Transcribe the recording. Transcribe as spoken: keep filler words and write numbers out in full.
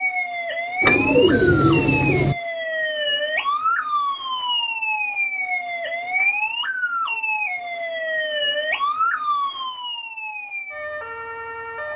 (no speech)